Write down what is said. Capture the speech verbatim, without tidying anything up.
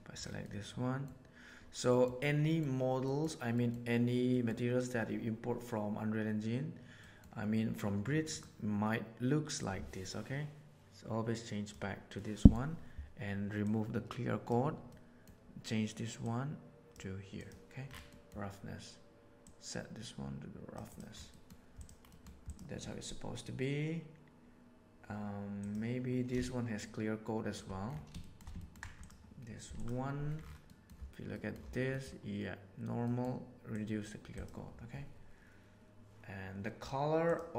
If I select this one, so any models, I mean any materials that you import from Unreal Engine, I mean from Bridge, might looks like this. Okay, so always change back to this one and remove the clear code, change this one to here. Okay, roughness, set this one to the roughness. That's how it's supposed to be. Um, maybe this one has clear code as well. This one, if you look at this, yeah, normal, reduce the clear code. Okay, and the color